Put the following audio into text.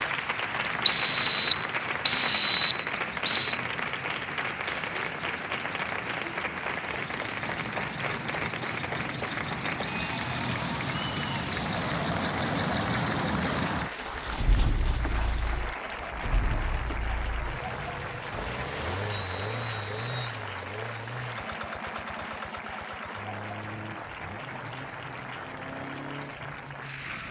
(no speech)